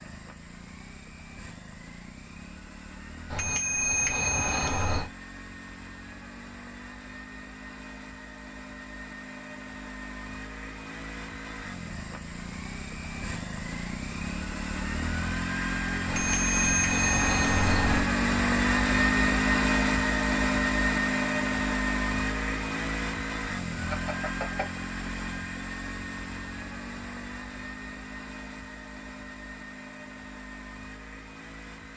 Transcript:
(no speech)